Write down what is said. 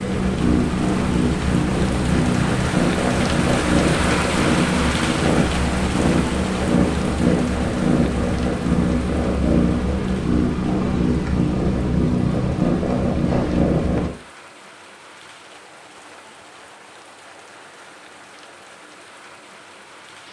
(no speech)